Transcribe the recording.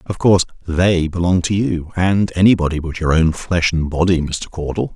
Of course, they belong to you, and anybody but your own flesh and body, Mr. Caudle.